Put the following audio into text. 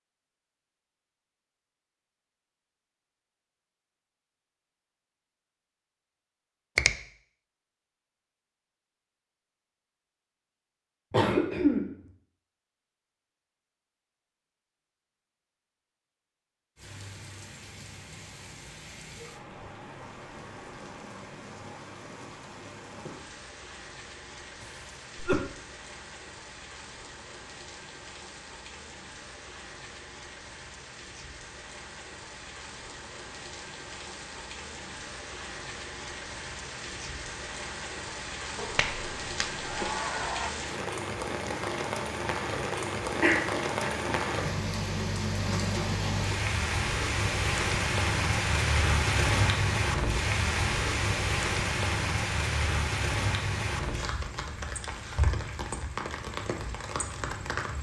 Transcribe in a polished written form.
(no speech)